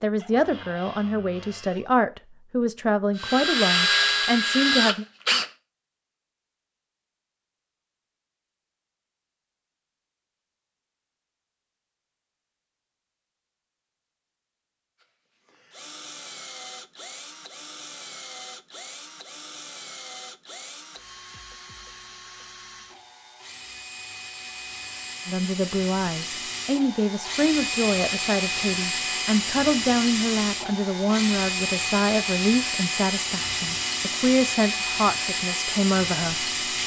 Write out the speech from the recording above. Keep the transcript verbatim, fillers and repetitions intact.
There was the other girl on her way to study art, who was traveling quite alone and seemed to have under the blue eyes. Amy gave a scream of joy at the sight of Katy, and cuddled down in her lap under the warm rug with a sigh of relief and satisfaction. A queer sense of heart sickness came over her.